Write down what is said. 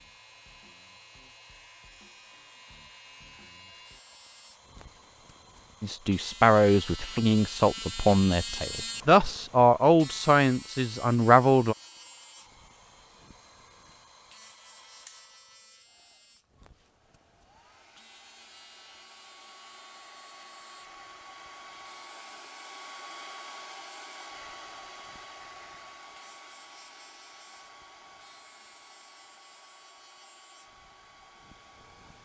Do sparrows with flinging salt upon their tails. Thus are old sciences unravelled.